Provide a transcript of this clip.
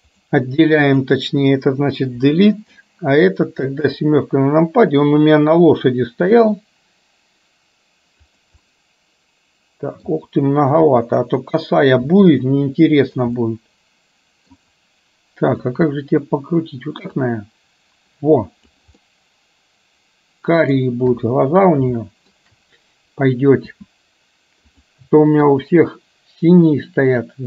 отделяем, точнее, это значит delete, а этот тогда семерка на нампаде, он у меня на лошади стоял. Так, ух ты, многовато, а то косая будет, неинтересно будет. Так, а как же тебе покрутить? Вот так, наверное. Во. Карие будут глаза у нее. Пойдете. То у меня у всех синие стоят.